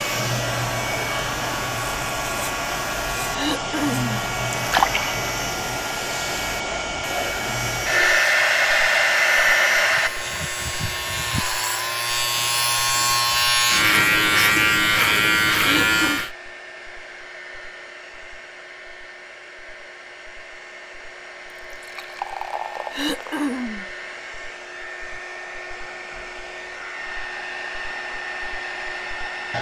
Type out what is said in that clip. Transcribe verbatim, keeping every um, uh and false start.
(no speech)